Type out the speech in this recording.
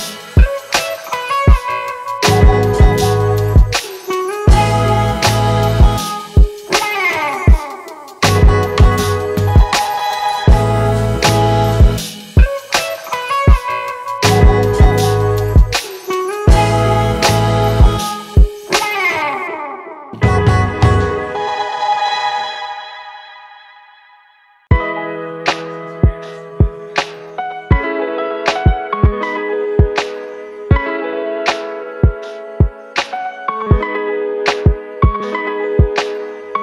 (no speech)